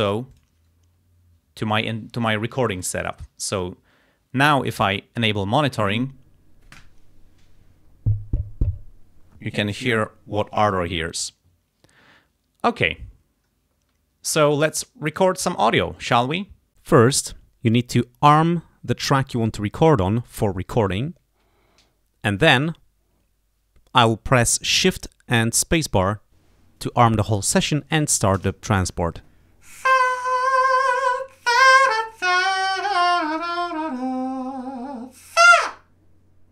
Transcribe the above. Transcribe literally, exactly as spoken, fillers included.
So to my in, to my recording setup. So now if I enable monitoring, you can hear what Ardour hears. Okay, so let's record some audio, shall we? First, you need to arm the track you want to record on for recording. And then I will press Shift and Spacebar to arm the whole session and start the transport.